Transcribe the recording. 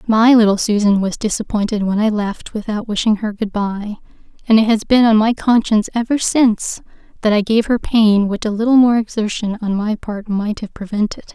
My little Susan was disappointed when I left without wishing her goodbye, and it has been on my conscience ever since that I gave her pain which a little more exertion on my part might have prevented.